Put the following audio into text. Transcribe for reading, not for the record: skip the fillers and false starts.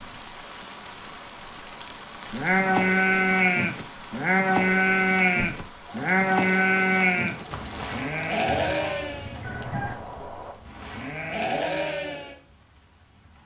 (no speech)